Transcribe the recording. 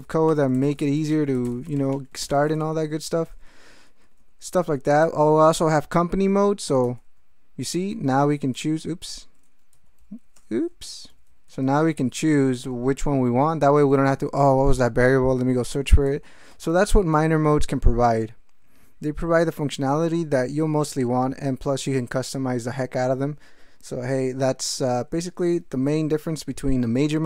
code that make it easier to, you know, start and all that good stuff like that. I'll also have company mode, so you see now we can choose so now we can choose which one we want. That way we don't have to, oh, what was that variable, let me go search for it. So that's what minor modes can provide. They provide the functionality that you'll mostly want, and plus you can customize the heck out of them. So hey, that's basically the main difference between the major